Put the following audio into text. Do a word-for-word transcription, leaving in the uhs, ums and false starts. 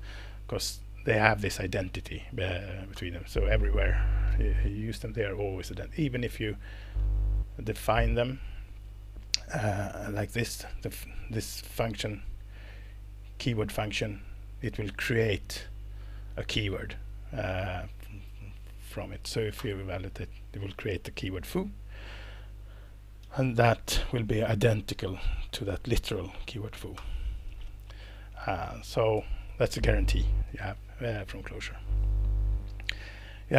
because they have this identity uh, between them. So everywhere you, you use them, they are always ident- even if you define them uh, like this, the f this function, keyword function, it will create a keyword uh, from it. So if you validate, it will create the keyword foo, and that will be identical to that literal keyword foo. Uh, so that's a guarantee you have uh, from Clojure.